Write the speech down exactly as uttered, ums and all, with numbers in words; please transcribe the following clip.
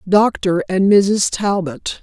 Doctor and Missus Talbot.